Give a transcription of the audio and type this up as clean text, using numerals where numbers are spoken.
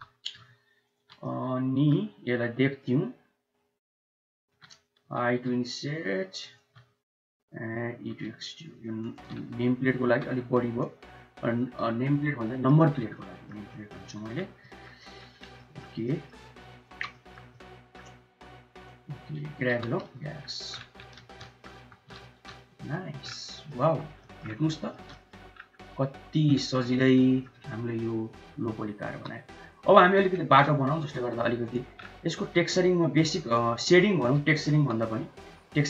अनि यसलाई देख्थ्यौं I to insert and E to extrude yo name plate को लागि अलि बढी भयो नेम प्लेट भन्दा नम्बर प्लेट को लागि नेम प्लेट भन्छु मैले okay gravel of gas nice wow हेर्नुस् त कति सजिलै हामीले यो लो पोली कार बनायो अब हामी अलिकति बाटो बनाउँ जसले गर्दा अलिकति यसको टेक्सचरिङ मा बेसिक शेडिङ भनौं टेक्सचरिङ भन्दा पनि